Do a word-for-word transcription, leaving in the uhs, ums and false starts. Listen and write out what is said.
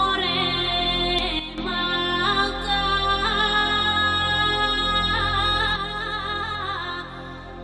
(no speech)